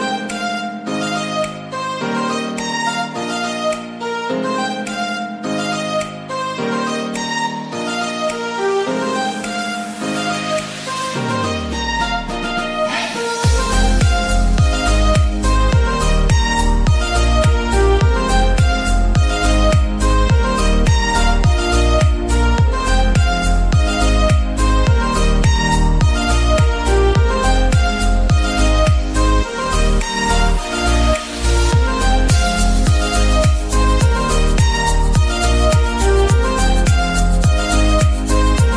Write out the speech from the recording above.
(no speech)